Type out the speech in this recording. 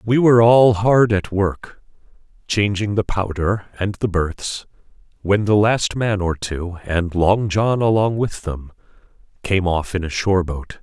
We were all hard at work, changing the powder and the berths, when the last man or two, and Long John along with them, came off in a shore boat.